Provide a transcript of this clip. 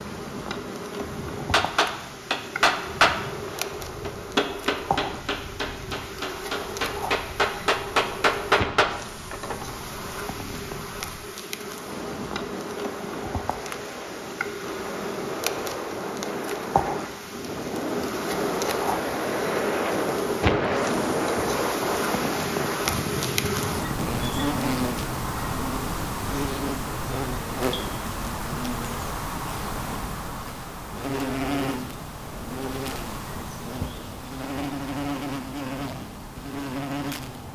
(no speech)